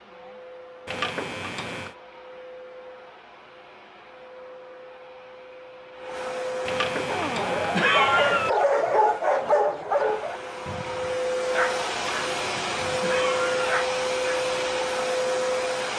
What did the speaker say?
(no speech)